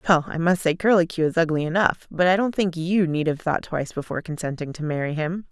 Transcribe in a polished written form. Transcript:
Well, I must say Curlicue is ugly enough, but I don't think you need have thought twice before consenting to marry him.